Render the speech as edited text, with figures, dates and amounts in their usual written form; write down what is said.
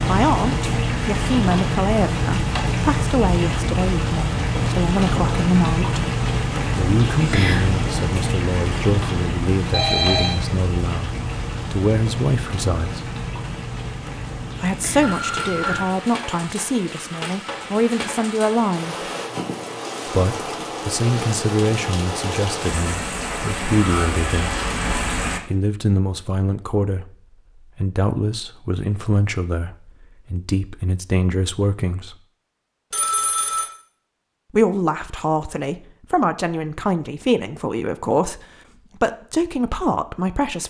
My aunt, Yakima Nikolaevna, passed away yesterday evening at 11 o'clock in the night. "You continue," said Mr. Lloyd, joyfully relieved after reading this note aloud, "to where his wife resides." "I had so much to do that I had not time to see you this morning, or even to send you a line." But the same consideration that suggested him repudiated him. He lived in the most violent quarter, and doubtless was influential there, and deep in its dangerous workings. We all laughed heartily, from our genuine kindly feeling for you, of course. But joking apart, my precious